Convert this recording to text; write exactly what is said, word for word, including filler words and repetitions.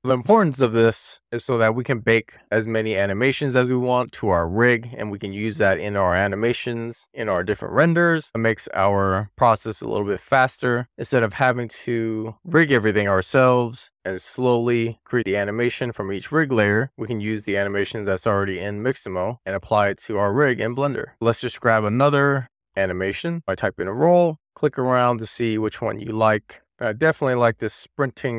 The importance of this is so that we can bake as many animations as we want to our rig, and we can use that in our animations, in our different renders. It makes our process a little bit faster instead of having to rig everything ourselves and slowly create the animation from each rig layer. We can use the animation that's already in Mixamo and apply it to our rig in Blender. Let's just grab another animation. I type in a roll, click around to see which one you like. I definitely like this sprinting